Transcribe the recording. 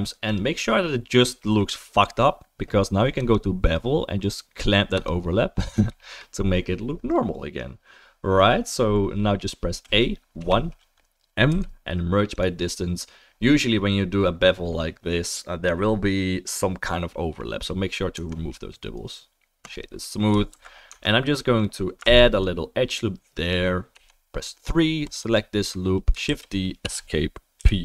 and make sure that it just looks fucked up, because now you can go to bevel and just clamp that overlap to make it look normal again. Right, so now just press A, 1, M, and merge by distance. Usually when you do a bevel like this, there will be some kind of overlap, so make sure to remove those doubles. Shade this smooth, and I'm just going to add a little edge loop there. Press 3, select this loop, Shift D, Escape